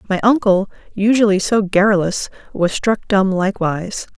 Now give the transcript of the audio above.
My uncle, usually so garrulous, was struck dumb likewise.